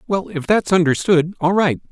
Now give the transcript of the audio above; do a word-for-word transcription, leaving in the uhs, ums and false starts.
Well, if that's understood, all right.